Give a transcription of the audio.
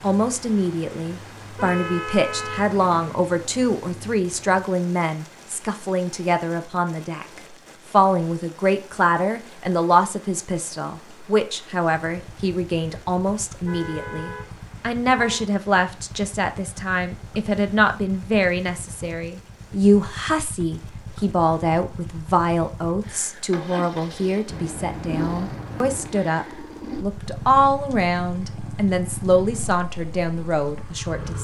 Almost immediately, Barnaby pitched headlong over 2 or 3 struggling men scuffling together upon the deck, falling with a great clatter and the loss of his pistol, which, however, he regained almost immediately. I never should have left just at this time, if it had not been very necessary. You hussy, he bawled out with vile oaths, too horrible here to be set down. Joyce stood up, looked all around, and then slowly sauntered down the road a short distance.